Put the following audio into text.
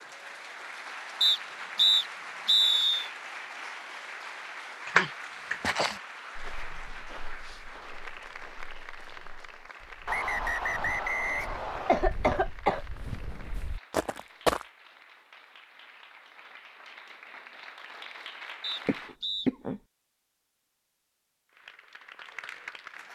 (no speech)